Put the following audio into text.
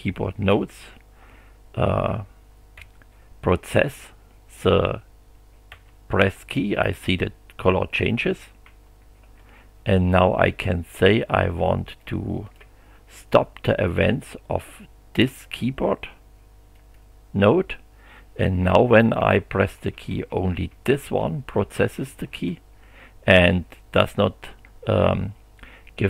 keyboard notes, process the press key. I see that color changes, and now I can say I want to stop the events of this keyboard node, and now when I press the key, only this one processes the key and does not give